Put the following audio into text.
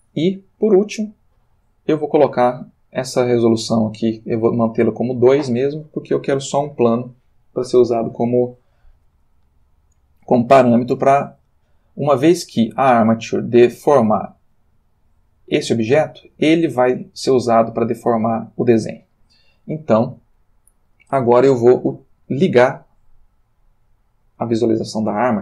E, por último, eu vou colocar essa resolução aqui, eu vou mantê-la como 2 mesmo, porque eu quero só um plano para ser usado como parâmetro para, uma vez que a armature deformar esse objeto, ele vai ser usado para deformar o desenho. Então, agora eu vou ligar a visualização da armature